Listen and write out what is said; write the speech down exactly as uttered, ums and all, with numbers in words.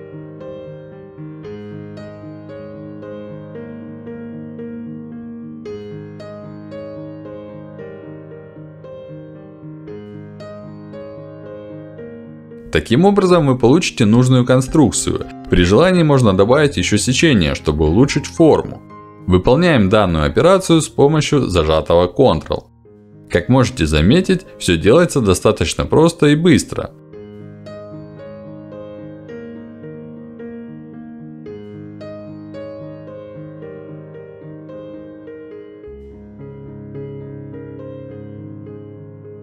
Таким образом вы получите нужную конструкцию. При желании можно добавить еще сечение, чтобы улучшить форму. Выполняем данную операцию с помощью зажатого контрол. Как можете заметить, все делается достаточно просто и быстро.